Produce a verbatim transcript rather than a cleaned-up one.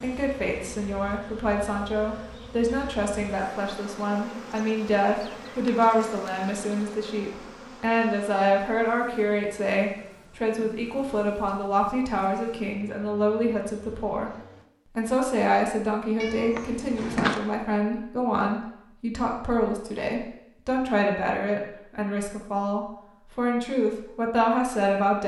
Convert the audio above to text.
In good faith, Senor, replied Sancho. There's no trusting that fleshless one, I mean Death, who devours the lamb as soon as the sheep, and, as I have heard our curate say, treads with equal foot upon the lofty towers of kings and the lowly huts of the poor. And so say I, said Don Quixote. Continue, Sancho, my friend. Go on. You talk pearls today. Don't try to batter it, and risk a fall. For in truth, what thou hast said about